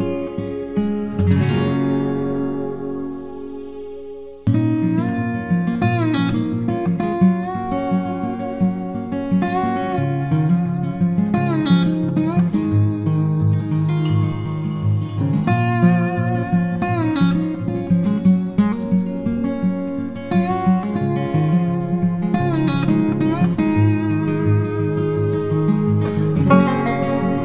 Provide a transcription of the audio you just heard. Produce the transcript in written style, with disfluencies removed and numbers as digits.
(no speech)